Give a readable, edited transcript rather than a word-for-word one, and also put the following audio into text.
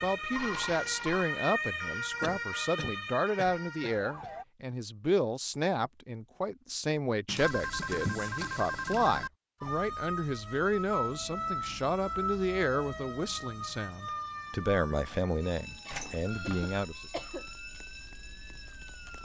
While Peter sat staring up at him, Scrapper suddenly darted out into the air, and his bill snapped in quite the same way Chebec's did when he caught a fly. From right under his very nose something shot up into the air with a whistling sound. To bear my family name, and being out of